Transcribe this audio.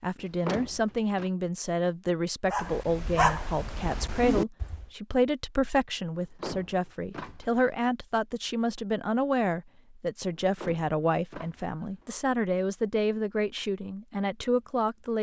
After dinner, something having been said of the respectable old game called cat's cradle, she played it to perfection with Sir Geoffrey, till her aunt thought that she must have been unaware that Sir Geoffrey had a wife and family. The Saturday was the day of the great shooting, and at 2 o'clock the